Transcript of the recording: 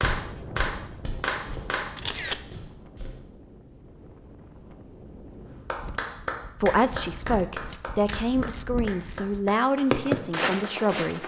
For as she spoke, there came a scream so loud and piercing from the shrubbery